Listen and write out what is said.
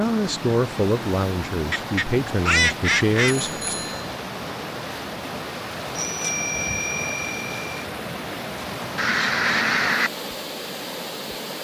found a store full of loungers who patronized the chairs.